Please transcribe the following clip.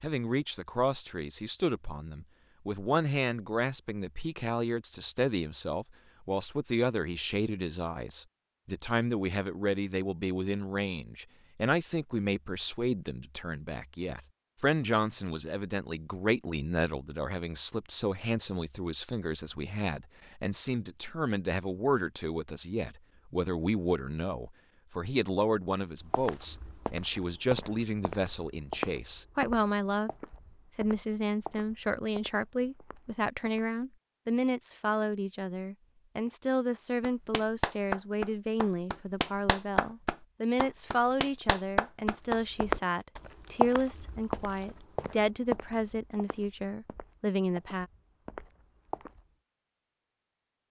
Having reached the cross-trees, he stood upon them, with one hand grasping the peak halyards to steady himself, whilst with the other he shaded his eyes. The time that we have it ready they will be within range, and I think we may persuade them to turn back yet." Friend Johnson was evidently greatly nettled at our having slipped so handsomely through his fingers as we had, and seemed determined to have a word or two with us yet, whether we would or no, for he had lowered one of his boats, and she was just leaving the vessel in chase. "Quite well, my love," said Mrs. Vanstone, shortly and sharply, without turning round. The minutes followed each other, and still the servant below stairs waited vainly for the parlor bell. The minutes followed each other, and still she sat, tearless and quiet, dead to the present and the future, living in the past.